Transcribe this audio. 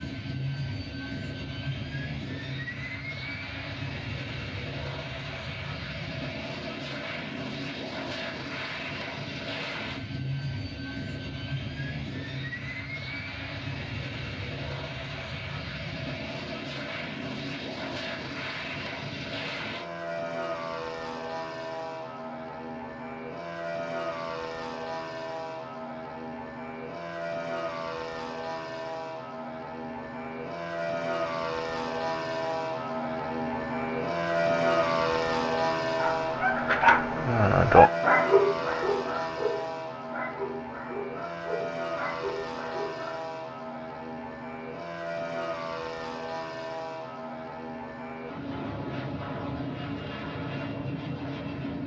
Tuh.